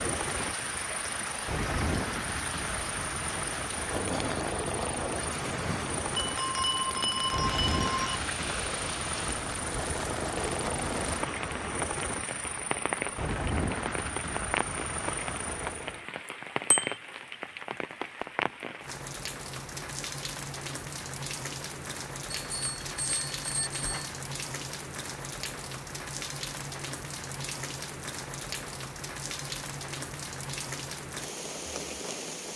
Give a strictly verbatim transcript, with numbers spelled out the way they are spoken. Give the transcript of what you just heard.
(no speech)